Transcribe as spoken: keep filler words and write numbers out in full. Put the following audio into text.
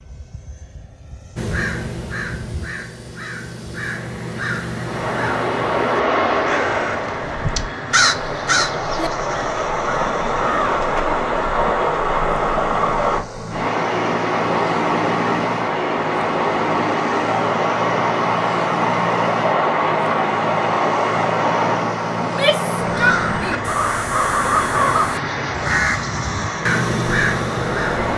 (no speech)